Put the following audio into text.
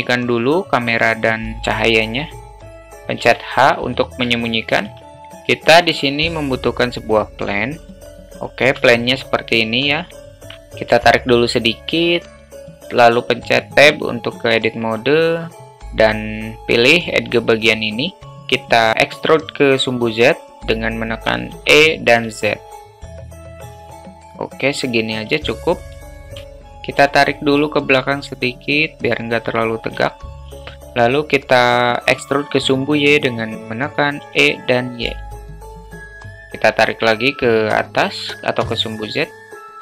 Sembunyikan dulu kamera dan cahayanya. Pencet H untuk menyembunyikan. Kita di sini membutuhkan sebuah plan. Oke, plannya seperti ini ya. Kita tarik dulu sedikit, lalu pencet Tab untuk ke edit mode dan pilih add ke bagian ini. Kita extrude ke sumbu Z dengan menekan E dan Z. Oke, segini aja cukup. Kita tarik dulu ke belakang sedikit biar nggak terlalu tegak. Lalu kita extrude ke sumbu Y dengan menekan E dan Y. Kita tarik lagi ke atas atau ke sumbu Z.